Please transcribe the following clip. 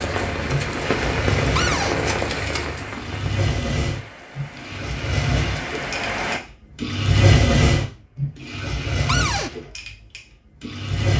(no speech)